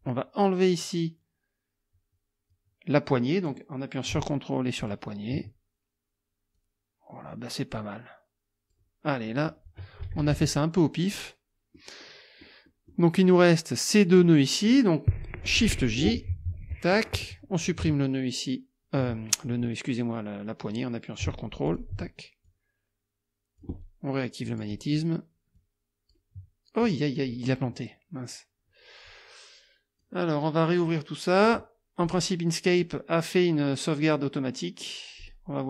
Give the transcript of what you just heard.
on va enlever ici la poignée, donc en appuyant sur CTRL et sur la poignée. Voilà, bah c'est pas mal. Allez, là, on a fait ça un peu au pif. Donc il nous reste ces deux nœuds ici, donc Shift J, tac, on supprime le nœud ici, excusez-moi, la poignée en appuyant sur CTRL, tac. On réactive le magnétisme. Oh, il a planté, mince. Alors, on va réouvrir tout ça. En principe, Inkscape a fait une sauvegarde automatique. On va voir.